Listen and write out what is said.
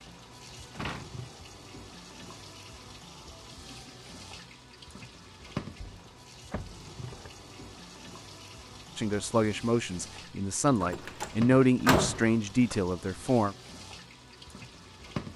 Their sluggish motions in the sunlight and noting each strange detail of their form.